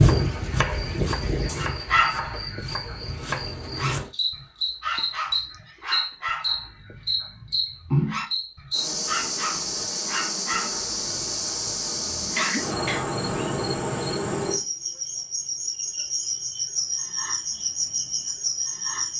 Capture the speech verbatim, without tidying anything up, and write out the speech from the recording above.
(no speech)